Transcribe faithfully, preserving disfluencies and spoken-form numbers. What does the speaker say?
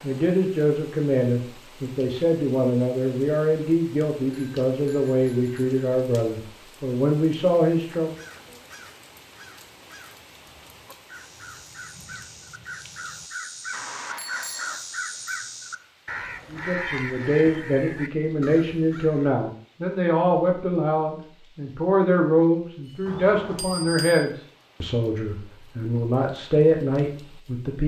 We did as Joseph commanded, that they said to one another, we are indeed guilty because of the way we treated our brother. For when we saw his trouble, in the days that it became a nation until now. Then they all wept aloud and tore their robes and threw dust upon their heads. The soldier, and will not stay at night with the people.